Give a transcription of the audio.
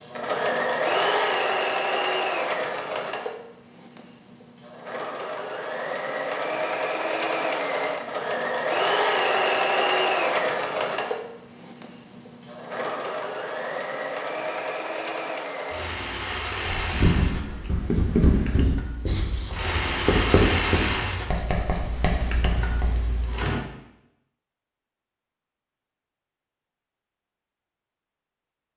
(no speech)